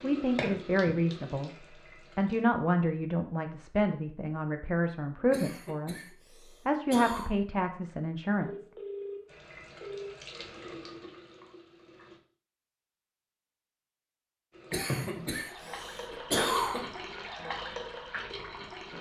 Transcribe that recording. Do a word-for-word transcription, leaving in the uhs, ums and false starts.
We think it is very reasonable, and do not wonder you don't like to spend anything on repairs or improvements for us, as you have to pay taxes and insurance.